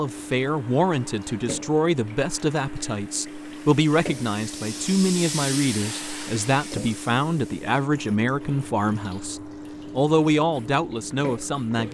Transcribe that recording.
of fare warranted to destroy the best of appetites will be recognized by too many of my readers as that to be found at the average American farmhouse. Although we all doubtless know of some